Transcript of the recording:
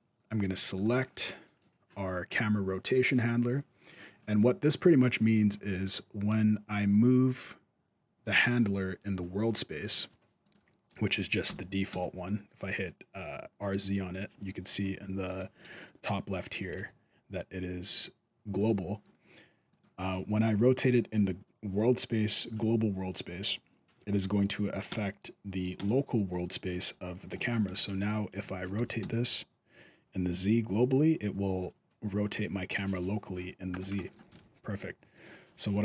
I'm going to select our camera rotation handler. And what this pretty much means is when I move the handler in the world space, which is just the default one, if I hit RZ on it, you can see in the top left here that it is global. When I rotate it in the world space, global world space, it is going to affect the local world space of the camera. So now if I rotate this in the Z globally, it will rotate my camera locally in the Z. Perfect. So what